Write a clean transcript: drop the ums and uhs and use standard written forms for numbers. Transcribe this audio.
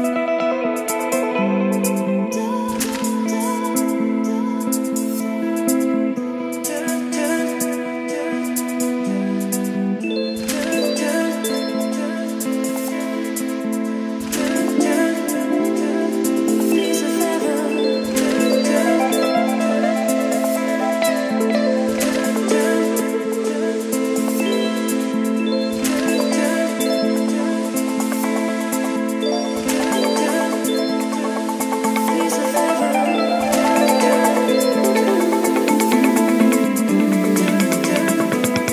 (no speech)